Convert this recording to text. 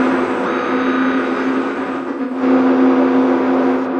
(no speech)